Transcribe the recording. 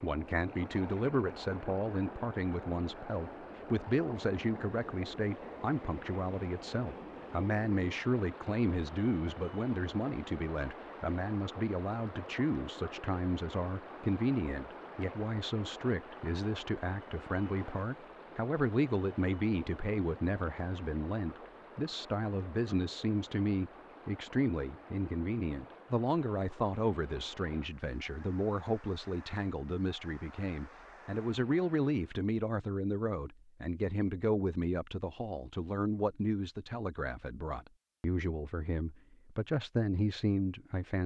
"One can't be too deliberate," said Paul, "in parting with one's pelt. With bills, as you correctly state, I'm punctuality itself. A man may surely claim his dues, but when there's money to be lent, a man must be allowed to choose such times as are convenient. Yet why so strict? Is this to act a friendly part? However legal it may be to pay what never has been lent, this style of business seems to me extremely inconvenient." The longer I thought over this strange adventure, the more hopelessly tangled the mystery became, and it was a real relief to meet Arthur in the road and get him to go with me up to the hall to learn what news the telegraph had brought. Usual for him, but just then he seemed, I fancied,